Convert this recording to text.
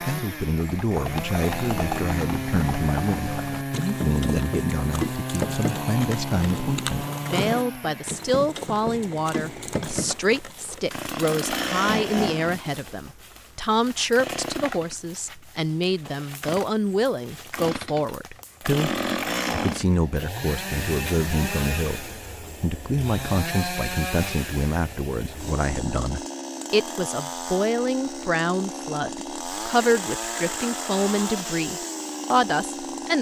that opening of the door, which I had heard after I had returned to my room. Anthony then had gone out to keep some clandestine appointment. Veiled by the still falling water, a straight stick rose high in the air ahead of them. Tom chirped to the horses and made them, though unwilling, go forward. Still, I could see no better course than to observe him from the hill, and to clear my conscience by confessing to him afterwards what I had done. It was a boiling brown flood, covered with drifting foam and debris, sawdust,